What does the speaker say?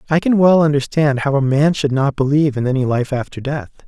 I can well understand how a man should not believe in any life after death.